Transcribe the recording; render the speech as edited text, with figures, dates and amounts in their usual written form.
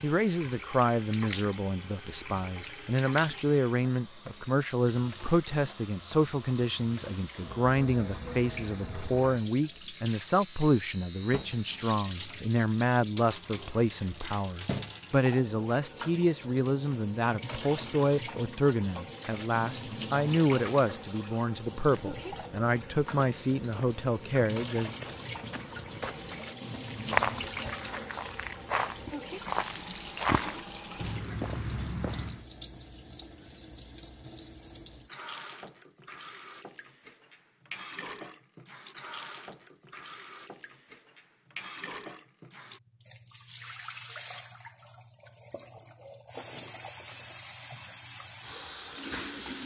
He raises the cry of the miserable and the despised, and in a masterly arraignment of commercialism, protests against social conditions, against the grinding of the faces of the poor and weak, and the self-pollution of the rich and strong, in their mad lust for place and power. But it is a less tedious realism than that of Tolstoy or Turgenev. At last I knew what it was to be born to the purple, and I took my seat in the hotel carriage as